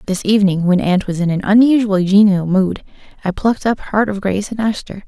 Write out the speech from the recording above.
This evening, when Aunt was in an unusually genial mood, I plucked up Heart of Grace and asked her,